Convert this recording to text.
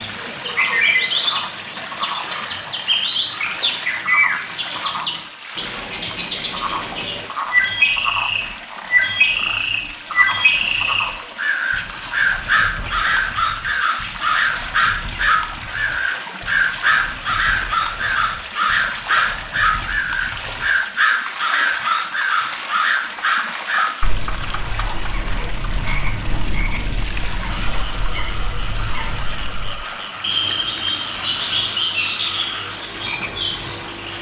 (no speech)